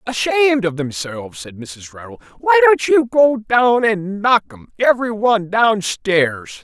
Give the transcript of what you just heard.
"Ashamed of themselves," said Mrs. Rattle. "Why don't you go down and knock 'em, every one downstairs?"